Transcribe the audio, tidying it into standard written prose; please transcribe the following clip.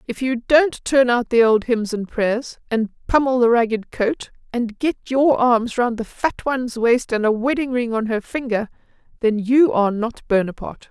If you don't turn out the old hymns and prayers, and pummel the ragged coat, and get your arms round the fat one's waist and a wedding ring on her finger, then you are not Bonaparte.